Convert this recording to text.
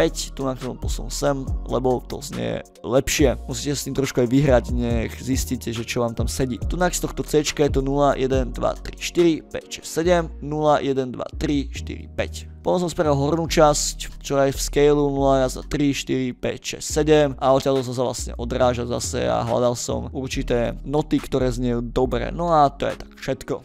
tu nakoniec posun sem, lebo to znie lepšie. Musíte s tým trošku aj vyhrať, nech zistíte, že čo vám tam sedí. Tunak z tohto C je to 0, 1, 2, 3, 4, 5, 6, 7, 0, 1, 2, 3, 4, 5. Potom som spravil hornú časť, čo aj v scaleu 0, 3, 4, 5, 6, 7 a odtiaľ som sa vlastne odrážal zase a hľadal som určité noty, ktoré zniejú dobre. No a to je tak všetko.